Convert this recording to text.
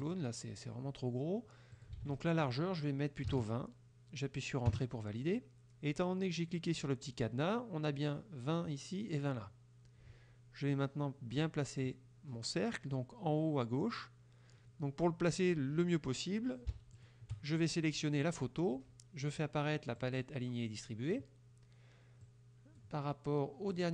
jaune, là c'est vraiment trop gros. Donc la largeur, je vais mettre plutôt 20. J'appuie sur Entrée pour valider. Et étant donné que j'ai cliqué sur le petit cadenas, on a bien 20 ici et 20 là. Je vais maintenant bien placer mon cercle, donc en haut à gauche. Donc pour le placer le mieux possible, je vais sélectionner la photo. Je fais apparaître la palette alignée et distribuée. Par rapport au dernier